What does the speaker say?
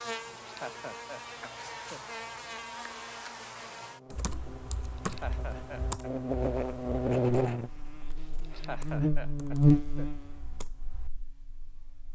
(no speech)